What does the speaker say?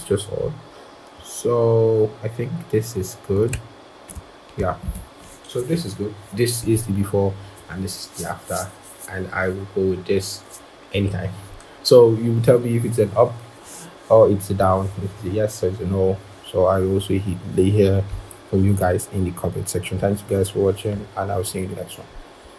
just all. So I think this is good. Yeah, so this is good. This is the before and this is the after, and I will go with this anytime. So you will tell me if it's an up or it's a down, if it's a yes or it's a no. So I will also hear from you guys in the comment section. Thanks you guys for watching, and I'll see you in the next one.